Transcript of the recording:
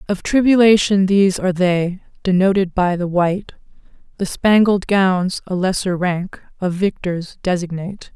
Of tribulation these are they, denoted by the white. The spangled gowns a lesser rank of victors designate.